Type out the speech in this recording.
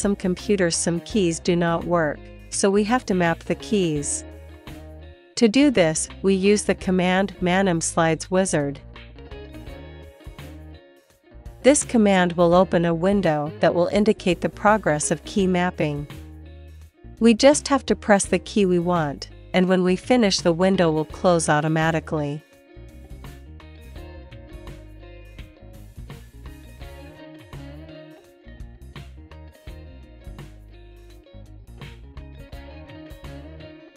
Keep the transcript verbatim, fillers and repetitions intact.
some computers some keys do not work, so we have to map the keys. To do this, we use the command manmslides wizard. This command will open a window that will indicate the progress of key mapping. We just have to press the key we want, and when we finish, the window will close automatically.